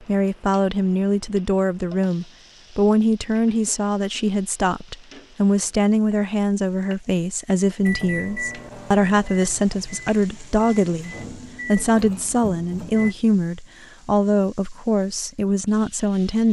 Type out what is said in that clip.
Mary followed him nearly to the door of the room, but when he turned he saw that she had stopped, and was standing with her hands over her face, as if in tears. The latter half of this sentence was uttered doggedly, and sounded sullen and ill-humored, although, of course, it was not so intended.